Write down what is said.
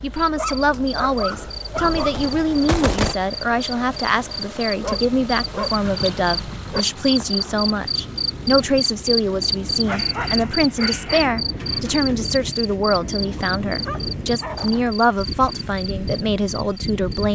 You promised to love me always. Tell me that you really mean what you said, or I shall have to ask the fairy to give me back the form of the dove, which pleased you so much. No trace of Celia was to be seen, and the prince, in despair, determined to search through the world till he found her. Just mere love of fault-finding that made his old tutor blame